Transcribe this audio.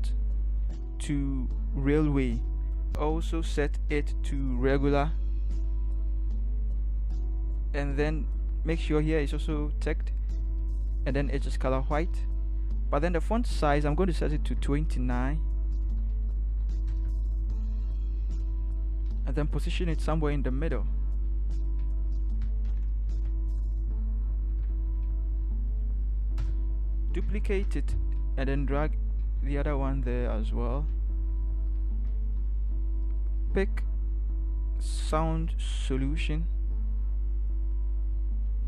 to railway. Also set it to regular, and then make sure here is also checked, and then it's just color white. But then the font size, I'm going to set it to 29, and then position it somewhere in the middle. Duplicate it and then drag the other one there as well. Pick Sound Solution,